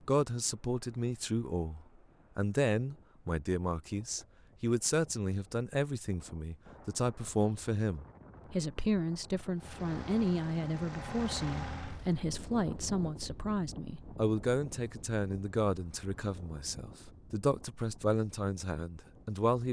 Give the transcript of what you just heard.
God has supported me through all. And then, my dear Marquise, he would certainly have done everything for me that I performed for him. His appearance differed from any I had ever before seen, and his flight somewhat surprised me. I will go and take a turn in the garden to recover myself. The doctor pressed Valentine's hand, and while he